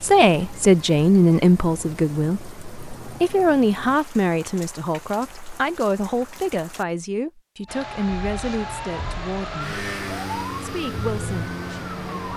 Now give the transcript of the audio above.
"Say," said Jane in an impulse of goodwill, "if you're only half married to Mr. Holcroft, I'd go with a whole figure if I was you." She took an irresolute step toward him. "Speak, Wilson," she cried.